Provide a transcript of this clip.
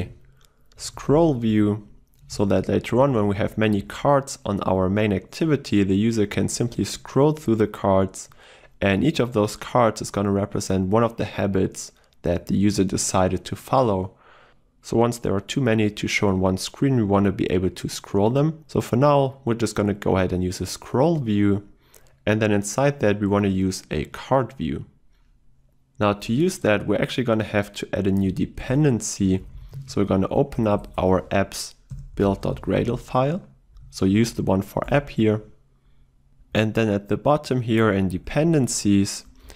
scroll view, so that later on when we have many cards on our main activity, the user can simply scroll through the cards, and each of those cards is going to represent one of the habits that the user decided to follow. So once there are too many to show on one screen, we want to be able to scroll them. So for now, we're just going to go ahead and use a scroll view. And then inside that, we want to use a card view. Now to use that, we're actually going to have to add a new dependency. So we're going to open up our apps build.gradle file. So use the one for app here. And then at the bottom here in dependencies,